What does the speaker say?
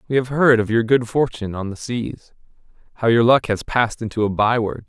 We have heard of your good fortune on the seas, how your luck has passed into a byword,